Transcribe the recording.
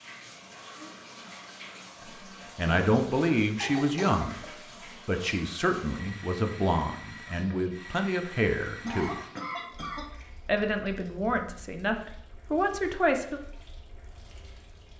And I don't believe she was young, but she certainly was a blonde, and with plenty of hair, too. Evidently been warned to say nothing, for once or twice